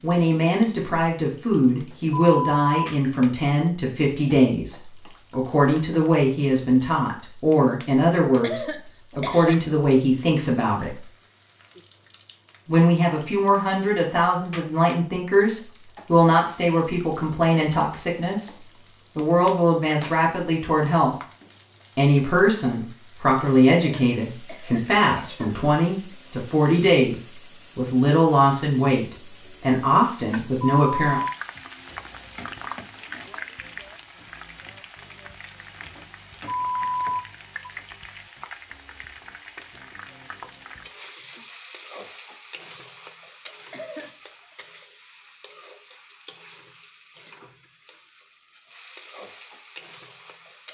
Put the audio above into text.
When a man is deprived of food, he will die in from 10 to 50 days, according to the way he has been taught, or, in other words, according to the way he thinks about it. When we have a few more hundred of thousands of enlightened thinkers who will not stay where people complain and talk sickness, the world will advance rapidly toward health. Any person, properly educated, can fast from 20 to 40 days with little loss in weight, and often with no apparent